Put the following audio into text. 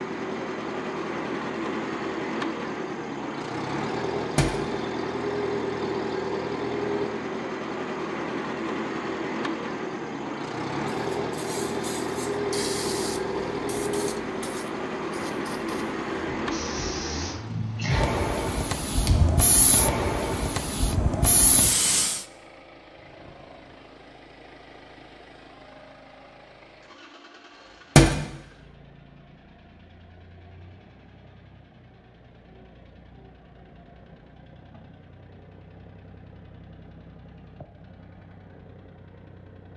(no speech)